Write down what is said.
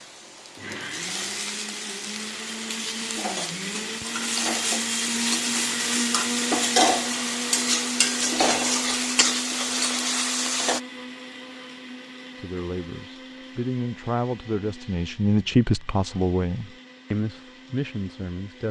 To their labors, bidding them travel to their destination in the cheapest possible way. Famous mission sermons